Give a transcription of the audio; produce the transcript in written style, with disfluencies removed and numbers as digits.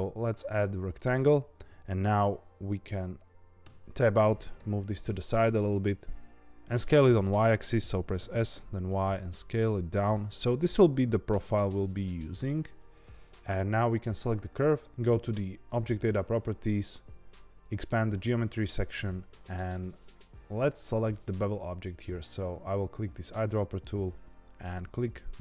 let's add the rectangle, and now we can tab out, move this to the side a little bit, and scale it on y-axis. So press S, then Y, and scale it down. So this will be the profile we'll be using. And now we can select the curve, go to the object data properties, expand the geometry section, and let's select the bevel object here. So I will click this eyedropper tool and click